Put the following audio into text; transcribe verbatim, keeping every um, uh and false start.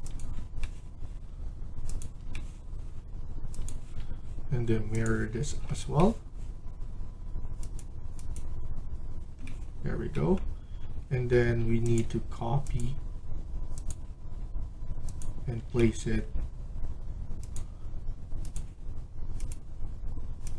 And then mirror this as well. There we go. And then we need to copy and place it